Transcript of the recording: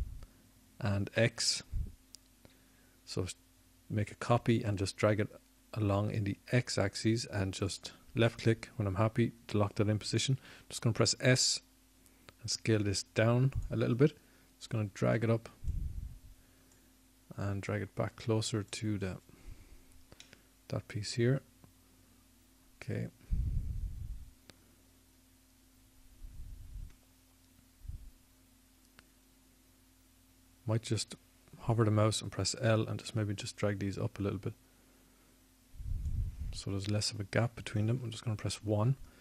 and X. So make a copy and just drag it along in the X axis and just left click when I'm happy to lock that in position. Just going to press S and scale this down a little bit. Just going to drag it up and drag it back closer to that piece here. Okay. Might just hover the mouse and press L and maybe just drag these up a little bit, so there's less of a gap between them. I'm just going to press 1.